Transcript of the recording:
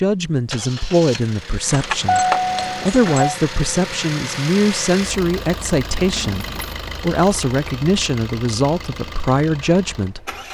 Judgment is employed in the perception. Otherwise, the perception is mere sensory excitation, or else a recognition of the result of a prior judgment